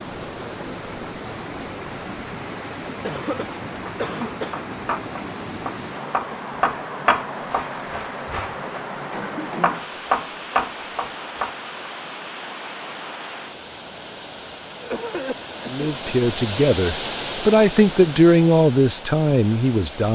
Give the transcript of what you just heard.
Lived here together, but I think that during all this time he was dying.